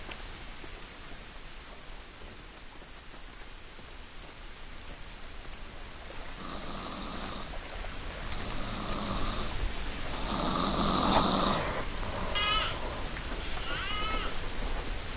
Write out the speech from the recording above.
(no speech)